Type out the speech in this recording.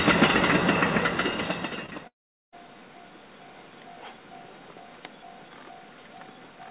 (no speech)